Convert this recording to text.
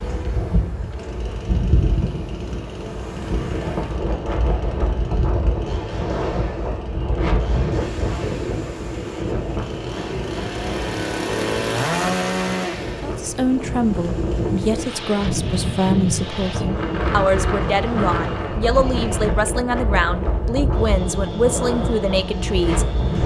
Its own tremble, and yet its grasp was firm and supporting. Flowers were dead and gone. Yellow leaves lay rustling on the ground. Bleak winds went whistling through the naked trees.